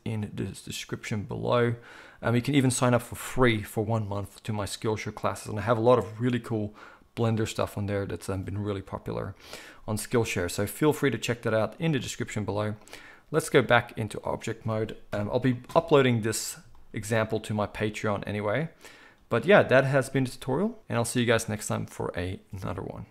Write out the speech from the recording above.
in the description below. You can even sign up for free for 1 month to my Skillshare classes, and I have a lot of really cool Blender stuff on there that's been really popular on Skillshare. So feel free to check that out in the description below. Let's go back into object mode. I'll be uploading this example to my Patreon anyway. But yeah, that has been the tutorial, and I'll see you guys next time for another one.